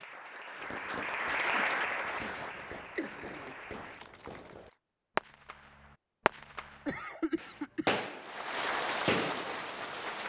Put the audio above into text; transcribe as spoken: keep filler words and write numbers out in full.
(no speech)